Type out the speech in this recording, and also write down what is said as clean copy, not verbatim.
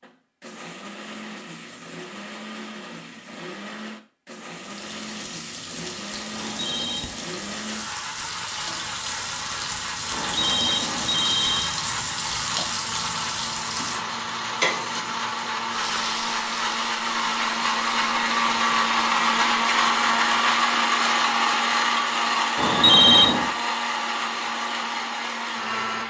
(no speech)